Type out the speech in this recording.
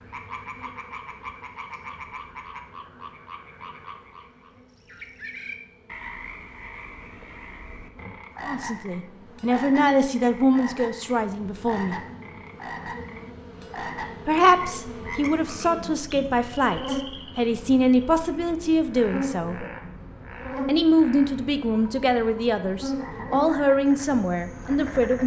Constantly, and every night I see that woman's ghost rising before me. Perhaps he would have sought to escape by flight, had he seen any possibility of doing so. And he moved into the big room together with the others, all hurrying somewhere and afraid of